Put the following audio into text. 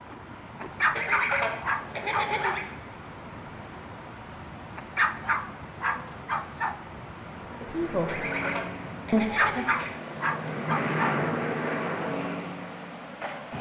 Tipo.